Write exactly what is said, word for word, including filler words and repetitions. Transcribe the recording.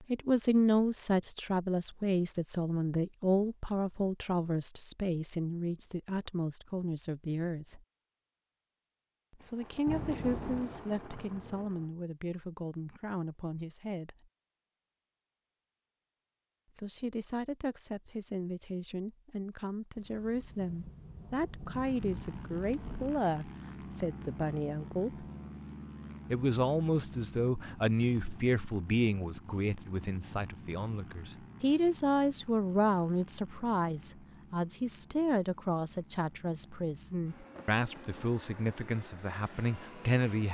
It was in no such traveler's ways that Solomon the all-powerful traversed space and reached the utmost corners of the earth. So the king of the Hebrews left King Solomon with a beautiful golden crown upon his head. So she decided to accept his invitation and come to Jerusalem. "That kite is a great laugh," said the bunny uncle. It was almost as though a new fearful being was created within sight of the onlookers. Peter's eyes were round with surprise as he stared across at Chatra's prison. Grasped the full significance of the happening, Kennedy